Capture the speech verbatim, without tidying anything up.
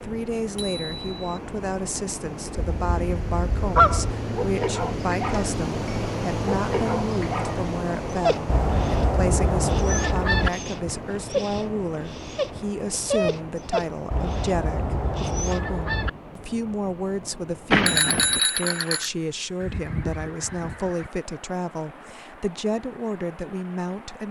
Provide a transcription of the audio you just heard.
Three days later, he walked without assistance to the body of Bar Combs, which, by custom, had not been moved from where it fell, and placing his foot upon the neck of his erstwhile ruler, he assumed the title of Jeddak of Wargoon. A few more words with the female, during which she assured him that I was now fully fit to travel, the Jed ordered that we mount and